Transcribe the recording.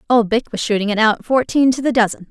Old Bick was shooting it out 14 to the dozen.